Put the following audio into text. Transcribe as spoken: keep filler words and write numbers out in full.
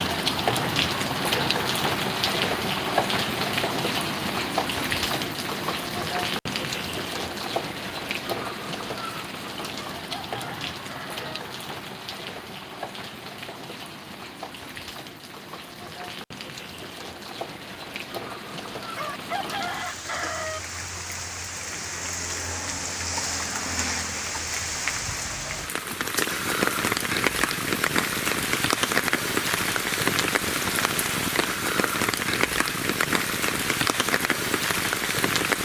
(no speech)